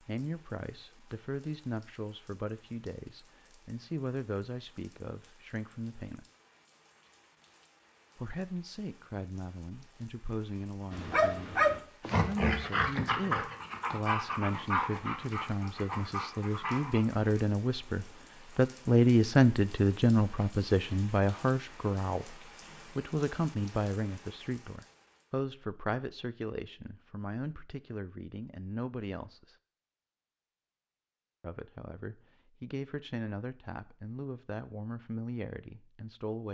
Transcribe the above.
Name your price, defer these nuptials for but a few days, and see whether those I speak of shrink from the payment." "For heaven's sake," cried Madeline, interposing in alarmed tone, "remember, sir, he is ill." The last mentioned tribute to the charms of Mrs. Sliderskew being uttered in a whisper, that lady assented to the general proposition by a harsh growl, which was accompanied by a ring at the street door. "Closed for private circulation, for my own particular reading, and nobody else's." Of it, however, he gave her chin another tap in lieu of that warmer familiarity, and stole away